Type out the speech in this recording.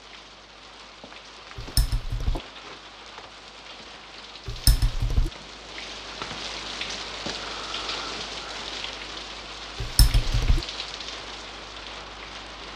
(no speech)